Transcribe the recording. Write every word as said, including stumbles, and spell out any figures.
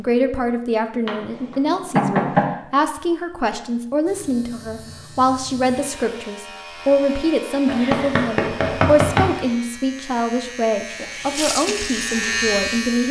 greater part of the afternoon in Elsie's room, asking her questions or listening to her while she read the scriptures, or repeated some beautiful hymn, or spoke in her sweet childish way of her own peace and joy in beneath